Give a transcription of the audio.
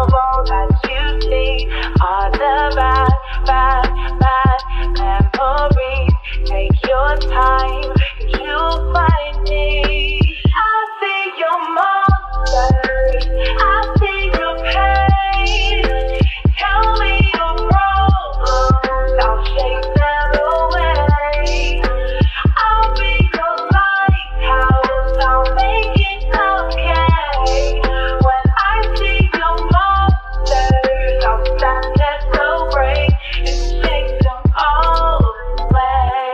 all that beauty, all the bad memories. Take your time, you'll find me. I see your monsters, I see your pain. Tell me your problems, I'll shake them away. I'll be your lighthouse, I'll make it okay. When I see your monsters, I'll stand there so brave and shake them all away.